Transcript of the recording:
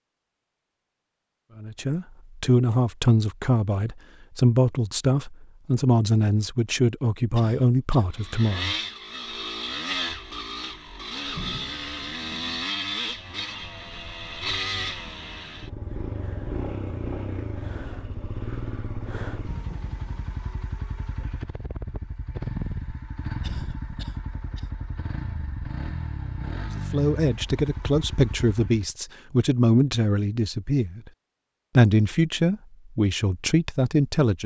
Furniture, 2.5 tons of carbide, some bottled stuff, and some odds and ends which should occupy only part of tomorrow. Flow edge to get a close picture of the beasts which had momentarily disappeared. And in future we shall treat that intelligence